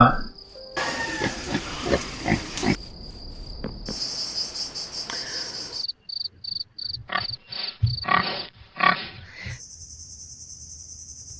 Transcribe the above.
(no speech)